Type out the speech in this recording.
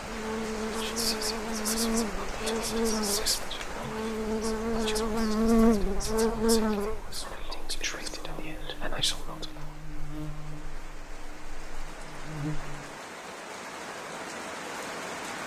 And I shall not.